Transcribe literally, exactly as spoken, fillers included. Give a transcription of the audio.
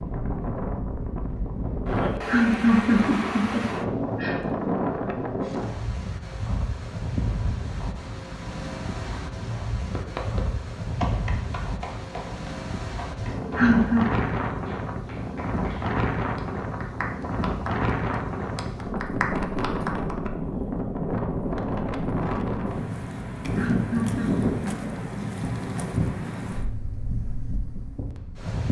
(no speech)